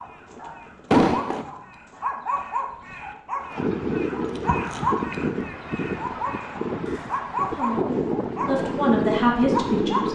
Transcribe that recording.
Just one of the happiest creatures.